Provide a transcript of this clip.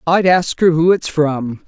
I'd ask her who it's from.